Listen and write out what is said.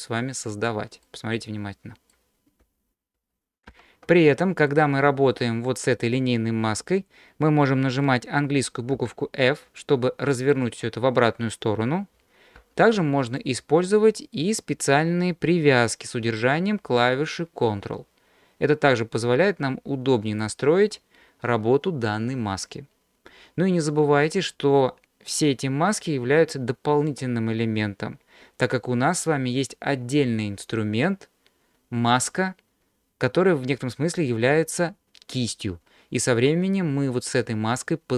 с вами создавать. Посмотрите внимательно. При этом, когда мы работаем вот с этой линейной маской, мы можем нажимать английскую буковку F, чтобы развернуть все это в обратную сторону. Также можно использовать и специальные привязки с удержанием клавиши Ctrl. Это также позволяет нам удобнее настроить работу данной маски. Ну и не забывайте, что все эти маски являются дополнительным элементом, так как у нас с вами есть отдельный инструмент, маска, который в некотором смысле является кистью. И со временем мы вот с этой маской